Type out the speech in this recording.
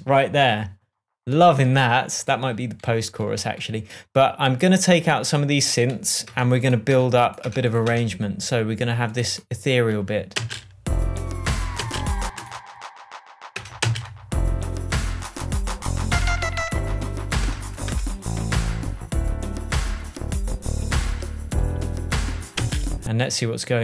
right there. Loving that. That might be the post-chorus actually. But I'm going to take out some of these synths and we're going to build up a bit of arrangement. So we're going to have this ethereal bit. And let's see what's going on.